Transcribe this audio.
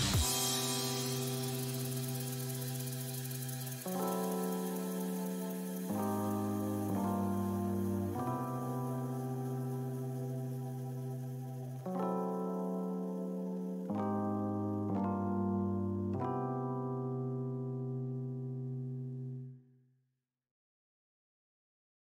(no speech)